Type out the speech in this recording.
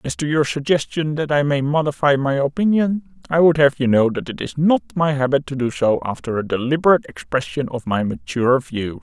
As to your suggestion that I may modify my opinion, I would have you know that it is not my habit to do so after a deliberate expression of my mature view.